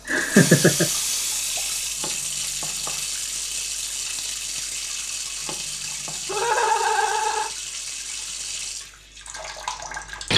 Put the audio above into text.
(no speech)